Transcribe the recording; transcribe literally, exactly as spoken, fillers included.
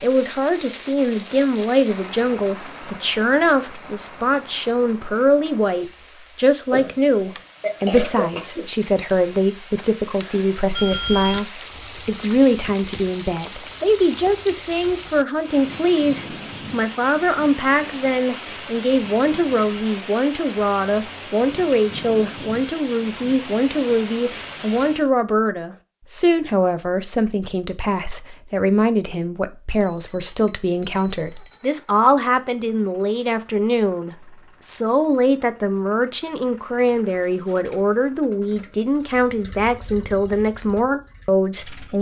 It was hard to see in the dim light of the jungle, but sure enough, the spot shone pearly white, just like new. And besides, she said hurriedly, with difficulty repressing a smile, it's really time to be in bed. They'd be just the thing for hunting fleas. My father unpacked them and gave one to Rosie, one to Rhoda, one to Rachel, one to Ruthie, one to Ruby, and one to Roberta. Soon, however, something came to pass that reminded him what perils were still to be encountered. This all happened in the late afternoon. So late that the merchant in Cranberry who had ordered the wheat didn't count his bags until the next morning, and